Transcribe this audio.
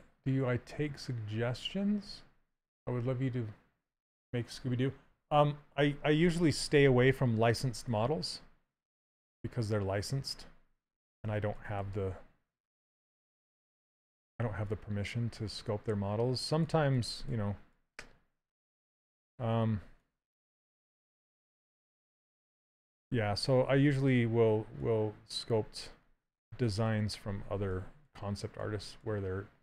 Do I take suggestions? I would love you to make Scooby-Doo. I usually stay away from licensed models because they're licensed, and I don't have the permission to sculpt their models. Sometimes, you know, yeah, so I usually will sculpt designs from other concept artists where they're